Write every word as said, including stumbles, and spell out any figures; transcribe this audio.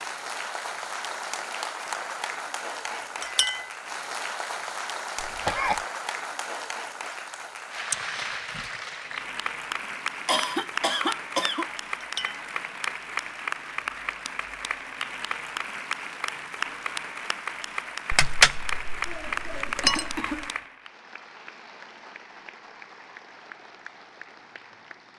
(no speech)